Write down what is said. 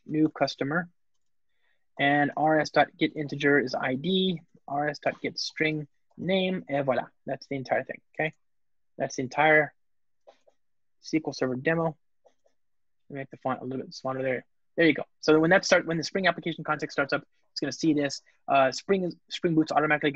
new customer. And rs.getInteger is ID, rs.getString name, and voila, that's the entire thing, okay? That's the entire SQL Server demo. Let me make the font a little bit smaller there. There you go. So when the Spring application context starts up, it's going to see this. Spring Boot's automatically